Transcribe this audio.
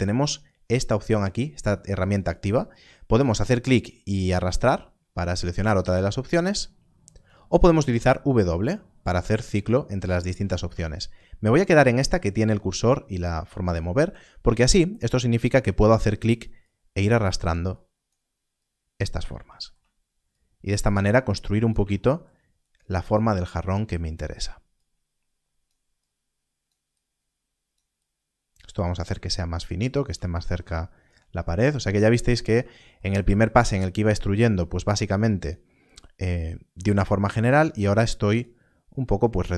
tenemos esta opción aquí, esta herramienta activa. Podemos hacer clic y arrastrar para seleccionar otra de las opciones, o podemos utilizar W para hacer ciclo entre las distintas opciones. Me voy a quedar en esta que tiene el cursor y la forma de mover, porque así esto significa que puedo hacer clic e ir arrastrando estas formas. Y de esta manera construir un poquito la forma del jarrón que me interesa. Esto vamos a hacer que sea más finito, que esté más cerca la pared. O sea que ya visteis que en el primer pase en el que iba extruyendo, pues básicamente de una forma general, y ahora estoy un poco pues